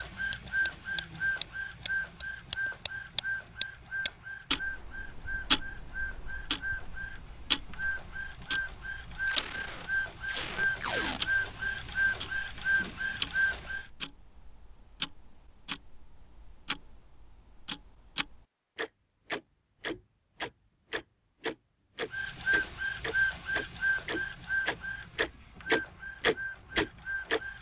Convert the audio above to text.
(no speech)